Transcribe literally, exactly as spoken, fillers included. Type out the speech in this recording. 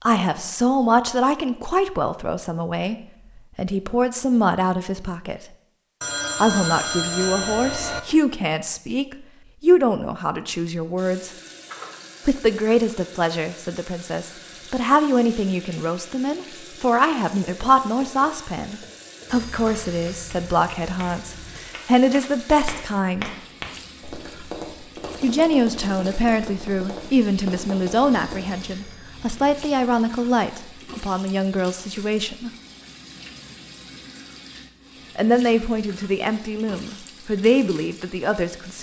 I have so much that I can quite well throw some away." And he poured some mud out of his pocket. "I will not give you a horse. You can't speak. You don't know how to choose your words." "With the greatest of pleasure," said the Princess. "But have you anything you can roast them in? For I have neither pot nor saucepan." "Of course it is," said Blockhead Hans, "and it is the best kind." Eugenio's tone apparently threw, even to Miss Miller's own apprehension, a slightly ironical light upon the young girl's situation. And then they pointed to the empty loom, for they believed that the others could